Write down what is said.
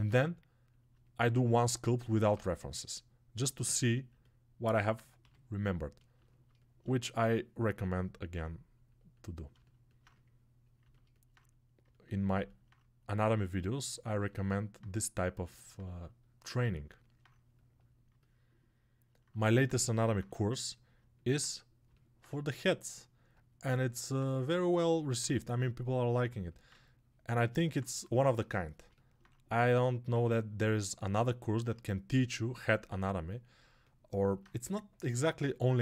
And then I do one sculpt without references, just to see what I have remembered, which I recommend again to do. In my anatomy videos, I recommend this type of training. My latest anatomy course is for the heads, and it's very well received. I mean, people are liking it, and I think it's one of the kind. I don't know that there is another course that can teach you head anatomy, or it's not exactly only